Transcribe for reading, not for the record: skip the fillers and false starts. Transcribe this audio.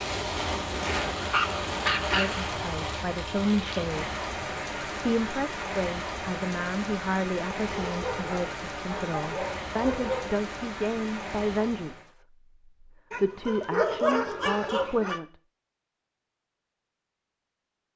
Out of sight by the sun's shade, the impressed Grace, as a man who hardly appertained to her existence at all. Advantage does he gain by vengeance? The two actions are equivalent.